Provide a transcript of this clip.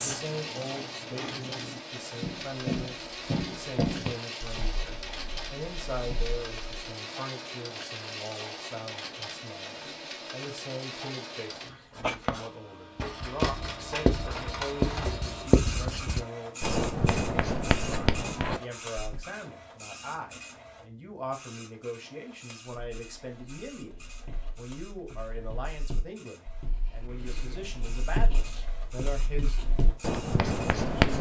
The same old stages, the same cleanliness, the same stillness reigned. And inside there was the same furniture, the same walls, sounds, and smells, and the same timid faces, even somewhat older. The rocks sensed that the claims of the chief Mercy General were beginning to rise. The Emperor Alexander, not I. And you offer me negotiations when I have expended millions, when you are in alliance with England, and when your position is a bad one. Then are his negotiations